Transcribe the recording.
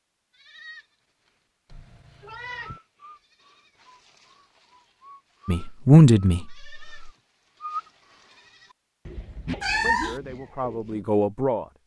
Wounded me. Later, they will probably go abroad.